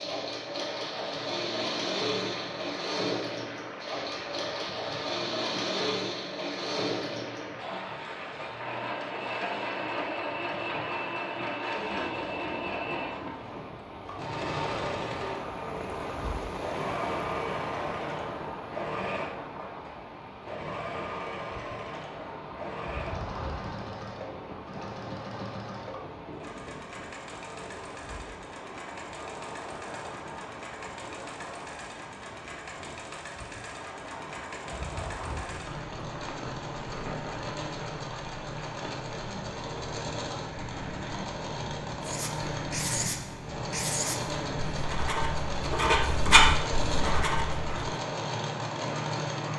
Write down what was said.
(no speech)